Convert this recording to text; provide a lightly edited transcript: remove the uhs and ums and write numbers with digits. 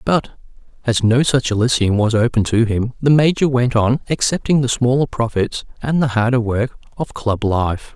But as no such Elysium was open to him, the Major went on accepting the smaller profits and the harder work of club life.